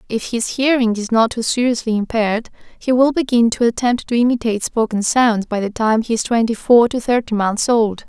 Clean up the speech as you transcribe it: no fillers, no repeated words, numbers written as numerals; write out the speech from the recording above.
If his hearing is not too seriously impaired, he will begin to attempt to imitate spoken sounds by the time he is 24 to 30 months old.